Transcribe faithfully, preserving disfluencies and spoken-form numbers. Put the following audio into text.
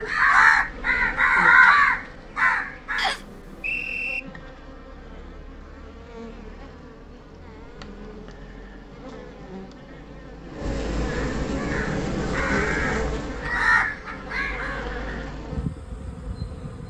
(no speech)